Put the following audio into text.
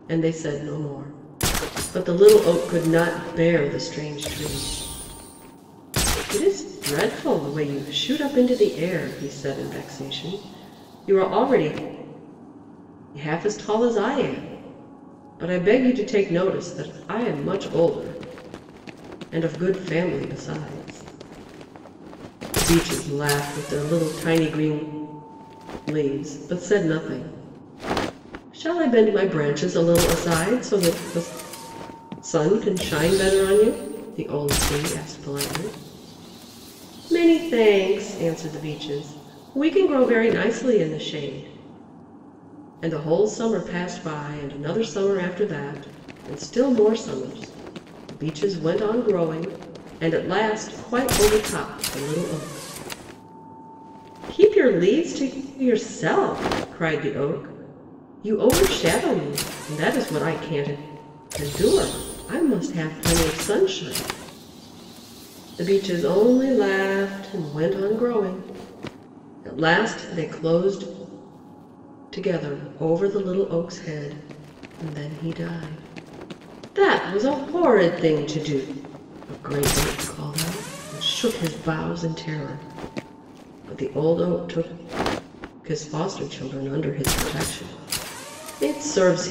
and they said no more. But the little oak could not bear the strange tree. "It is dreadful the way you shoot up into the air," he said in vexation. "You are already half as tall as I am. But I beg you to take notice that I am much older, and of good family besides." The beeches laughed with their little tiny green leaves, but said nothing. "Shall I bend my branches a little aside so that the sun can shine better on you?" the old tree asked politely. "Many thanks," answered the beeches. "We can grow very nicely in the shade." And the whole summer passed by, and another summer after that, and still more summers. The beeches went on growing, and at last quite overtopped the little oak. "Keep your leaves to yourself," cried the oak. "You overshadow me, and that is what I can't endure. I must have plenty of sunshine." The beeches only laughed and went on growing. At last they closed together over the little oak's head, and then he died. "That was a horrid thing to do," a great oak called out, and shook his boughs in terror. But the old oak took his foster children under his protection. "It serves